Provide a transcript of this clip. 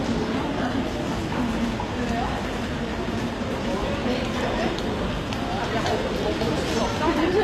(no speech)